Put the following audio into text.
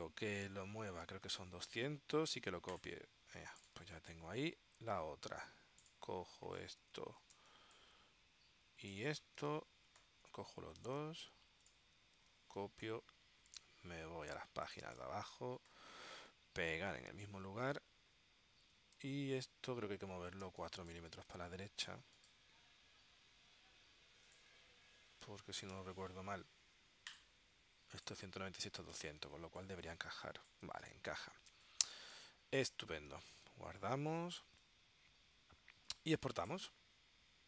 que lo mueva, creo que son 200 y que lo copie. Pues ya tengo ahí la otra. Cojo esto y esto, cojo los dos, copio, me voy a las páginas de abajo, pegar en el mismo lugar y esto creo que hay que moverlo 4 milímetros para la derecha, porque si no lo recuerdo mal, esto es 196, esto es 200, con lo cual debería encajar. Vale, encaja. Estupendo. Guardamos y exportamos.